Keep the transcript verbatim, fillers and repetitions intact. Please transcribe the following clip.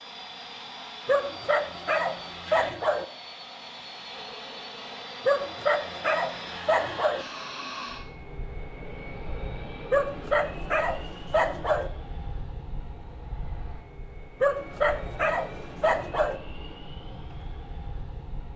(no speech)